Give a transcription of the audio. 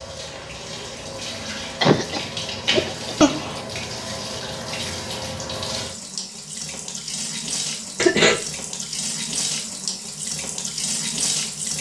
(no speech)